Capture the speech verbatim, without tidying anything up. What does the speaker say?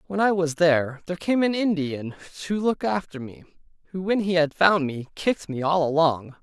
When I was there, there came an Indian to look after me, who when he had found me, kicked me all along.